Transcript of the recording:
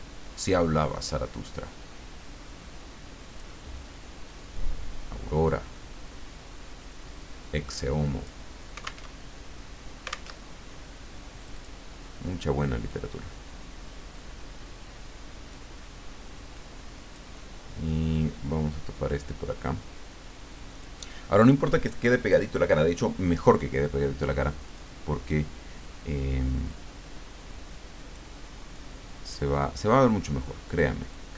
Sí hablaba Zaratustra. Aurora. Exeomo. Mucha buena literatura. Y vamos a tapar este por acá. Ahora no importa que quede pegadito la cara. De hecho, mejor que quede pegadito la cara. Porque se va a ver mucho mejor. Créanme.